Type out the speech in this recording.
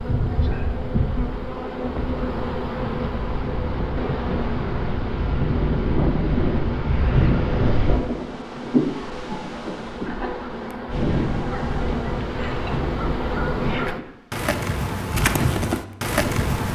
(no speech)